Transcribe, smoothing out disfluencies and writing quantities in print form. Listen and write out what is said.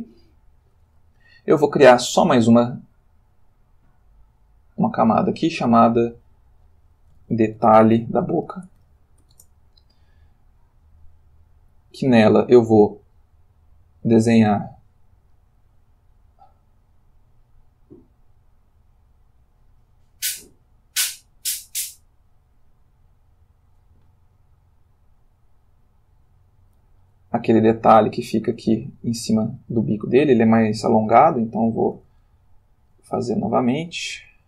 eu vou criar só mais uma camada aqui chamada detalhe da boca, que nela eu vou desenhar aquele detalhe que fica aqui em cima do bico dele. Ele é mais alongado, então vou fazer novamente.